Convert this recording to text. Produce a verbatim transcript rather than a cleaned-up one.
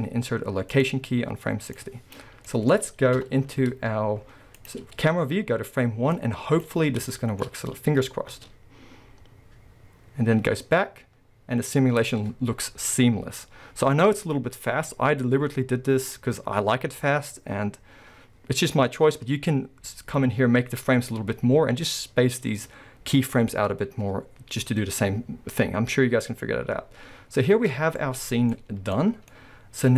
and insert a location key on frame sixty. So let's go into our camera view, go to frame one, and hopefully this is going to work. So fingers crossed. And then it goes back, and the simulation looks seamless. So I know it's a little bit fast. I deliberately did this because I like it fast, and it's just my choice, but you can come in here, make the frames a little bit more, and just space these keyframes out a bit more just to do the same thing. I'm sure you guys can figure that out. So here we have our scene done. So now